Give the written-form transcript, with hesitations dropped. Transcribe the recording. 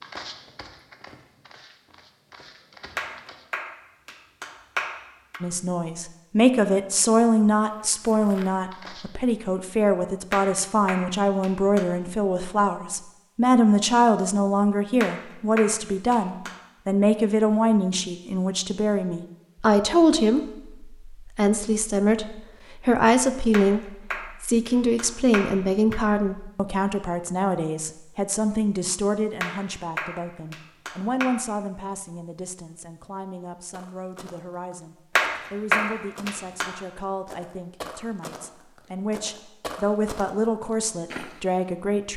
Miss Noise. Make of it, soiling not, spoiling not, a petticoat fair with its bodice fine, which I will embroider and fill with flowers. Madam, the child is no longer here. What is to be done? Then make of it a winding sheet in which to bury me. I told him, Annesley stammered, her eyes appealing, seeking to explain and begging pardon. No counterparts nowadays had something distorted and hunchbacked about them, and when one saw them passing in the distance and climbing up some road to the horizon, they resembled the insects which are called, I think, termites, and which, though with but little corslet, drag a great